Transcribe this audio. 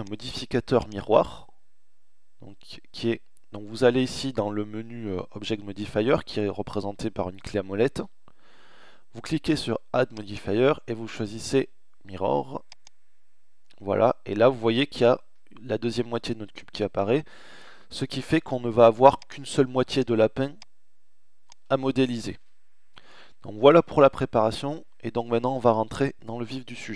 un modificateur miroir, donc vous allez ici dans le menu Object Modifier qui est représenté par une clé à molette. Vous cliquez sur Add Modifier et vous choisissez Mirror. Voilà, et là vous voyez qu'il y a la deuxième moitié de notre cube qui apparaît, ce qui fait qu'on ne va avoir qu'une seule moitié de lapin à modéliser. Donc voilà pour la préparation, et donc maintenant on va rentrer dans le vif du sujet.